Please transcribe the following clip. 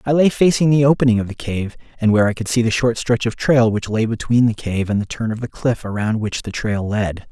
I lay facing the opening of the cave, and where I could see the short stretch of trail which lay between the cave and the turn of the cliff around which the trail led.